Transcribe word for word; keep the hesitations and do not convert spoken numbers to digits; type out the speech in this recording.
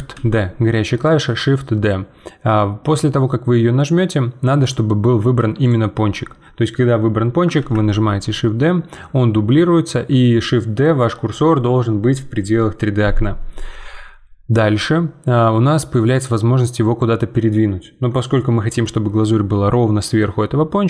D, горящая клавиша Shift-D. После того, как вы ее нажмете, надо, чтобы был выбран именно пончик. То есть, когда выбран пончик, вы нажимаете Shift-D, он дублируется, и Shift-D, ваш курсор, должен быть в пределах три дэ окна. Дальше у нас появляется возможность его куда-то передвинуть. Но поскольку мы хотим, чтобы глазурь была ровно сверху этого пончика,